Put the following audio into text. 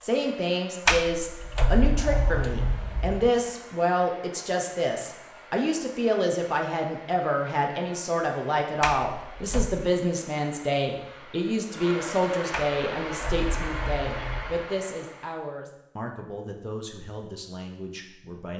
Saying thanks is a new trick for me. And this, well, it's just this. I used to feel as if I hadn't ever had any sort of a life at all. This is the businessman's day. It used to be the soldier's day and the statesman's day, but this is ours. Remarkable that those who held this language were by